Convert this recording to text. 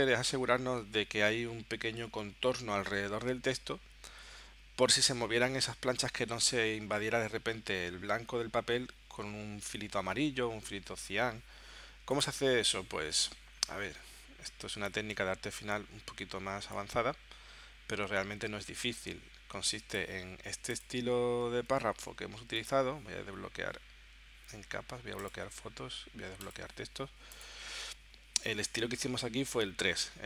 es asegurarnos de que hay un pequeño contorno alrededor del texto por si se movieran esas planchas, que no se invadiera de repente el blanco del papel con un filito amarillo, un filito cian. ¿Cómo se hace eso? Pues a ver, esto es una técnica de arte final un poquito más avanzada, pero realmente no es difícil. Consiste en este estilo de párrafo que hemos utilizado. Voy a desbloquear en capas, voy a bloquear fotos, voy a desbloquear textos. El estilo que hicimos aquí fue el 3.